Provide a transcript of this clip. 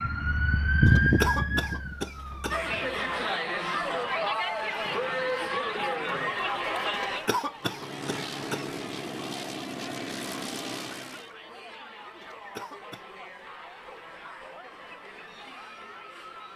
(no speech)